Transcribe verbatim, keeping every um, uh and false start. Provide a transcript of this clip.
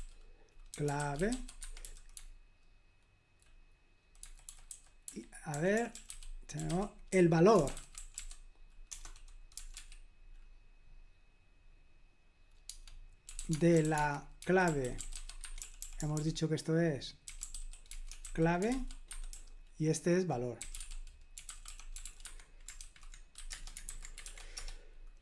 clave. Y a ver, tenemos el valor. De la clave. Hemos dicho que esto es clave y este es valor.